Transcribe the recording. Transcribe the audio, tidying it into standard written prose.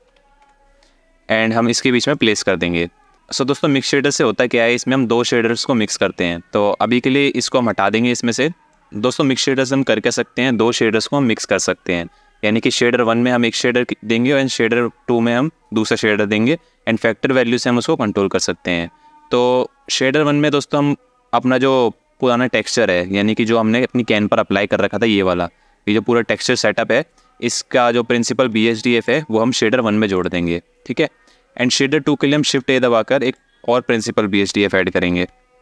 And हम इसके बीच में प्लेस कर देंगे। सो दोस्तों मिक्स शेडर से होता क्या है, इसमें हम 2 शेडर्स को मिक्स करते हैं। तो अभी के लिए इसको हम हटा देंगे इसमें से। दोस्तों मिक्स शेडर्स हम कर क्या सकते हैं, 2 शेडर्स को हम मिक्स कर सकते हैं। यानी कि शेडर 1 में हम एक शेडर देंगे एंड शेडर 2 में हम दूसरा शेडर देंगे एंड फैक्टर वैल्यू से हम उसको कंट्रोल कर सकते हैं। तो शेडर 1 में दोस्तों हम अपना जो पुराना टेक्सचर है, यानी कि जो हमने अपनी कैन पर अप्लाई कर रखा था, ये वाला, ये जो पूरा टेक्सचर सेटअप है, इसका जो प्रिंसिपल BHDF है वो हम शेडर 1 में जोड़ देंगे। ठीक है। एंड शेडर 2 के लिए हम शिफ्ट A दबाकर एक और प्रिंसिपल BHDF ऐड करेंगे।